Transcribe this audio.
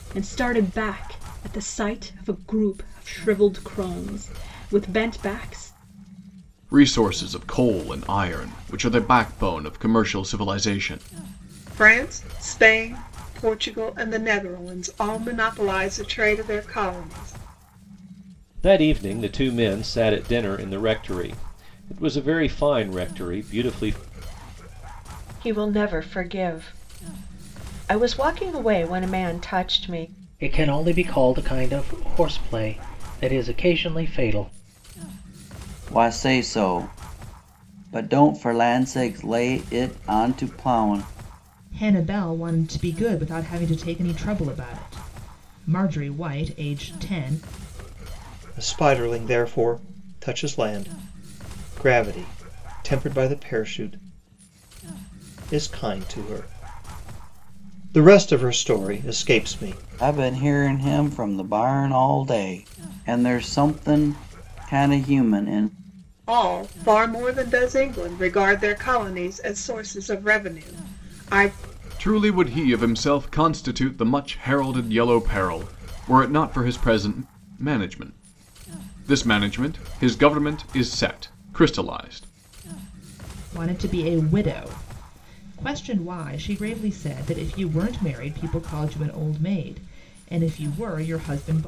and started back at the sight of a group of shriveled crones with bent backs. Resources of coal and iron, which are the backbone of commercial civilization. France, Spain, Portugal, and the Netherlands all monopolize the trade of their colonies. That evening the two men sat at dinner in the rectory. It was a very fine rectory, beautifully. He will never forgive. I was walking away when a man touched me. It can only be called a kind of horseplay that is occasionally fatal. Why say so? But don't for land's sake lay it on to plowing. Hannibal wanted to be good without having to take any trouble about it. Marjorie White, aged 10. A spiderling, therefore, touches land. Gravity, tempered by the parachute, is kind to her. The rest of her story escapes me. I've been hearing him from the barn all day, and there's something kind of human in. All, far more than does England, regard their colonies as sources of revenue. Truly would he of himself constitute the much heralded Yellow Peril, were it not for his present management. This management, his government, is set, crystallized. Wanted to be a widow. Questioned why, she gravely said that if you weren't married, people called you an old maid, and if you were, your husband